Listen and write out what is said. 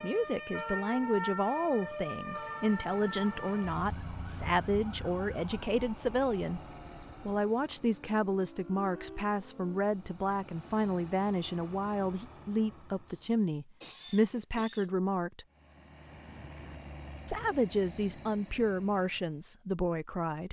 Music is the language of all things, intelligent or not, savage or educated civilian. While I watch these cabalistic marks pass from red to black and finally vanish in a wild leap up the chimney, Mrs. Packard remarked, "Savages, these unpure Martians," the boy cried.